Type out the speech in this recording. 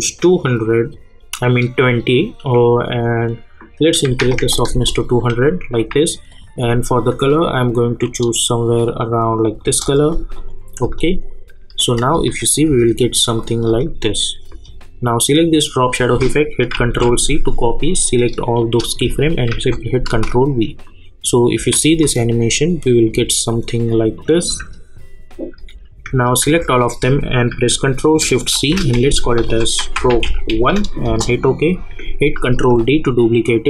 200, I mean 20, and let's increase the softness to 200 like this. And for the color, I'm going to choose somewhere around like this color. Okay, so now if you see, we will get something like this. Now select this drop shadow effect, hit Ctrl C to copy, select all those keyframe and hit Ctrl V. So if you see this animation, we will get something like this. Now select all of them and press Ctrl Shift C, and let's call it as stroke 1 and hit OK. Hit Ctrl D to duplicate it.